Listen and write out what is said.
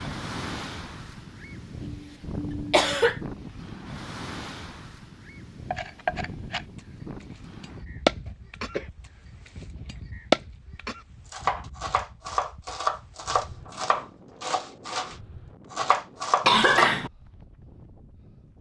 (no speech)